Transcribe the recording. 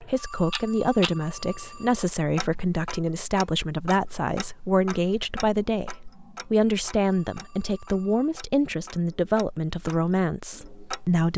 His cook and the other domestics, necessary for conducting an establishment of that size, were engaged by the day. We understand them and take the warmest interest in the development of the romance. Now